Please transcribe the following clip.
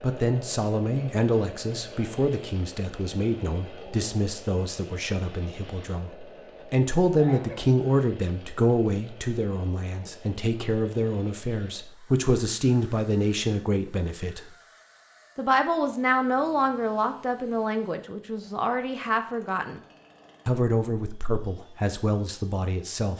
But then Salome and Alexis, before the king's death was made known, dismissed those that were shut up in the hippodrome, and told them that the king ordered them to go away to their own lands and take care of their own affairs, which was esteemed by the nation a great benefit. The Bible was now no longer locked up in a language which was already half forgotten, covered over with purple, as well as the body itself,